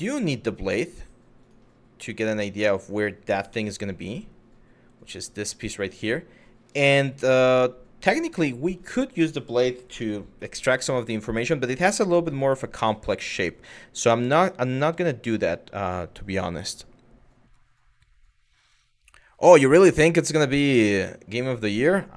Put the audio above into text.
do need the blade to get an idea of where that thing is going to be, which is this piece right here. And technically, we could use the blade to extract some of the information, but it has a little bit more of a complex shape. So I'm not going to do that, to be honest. Oh, you really think it's going to be Game of the Year?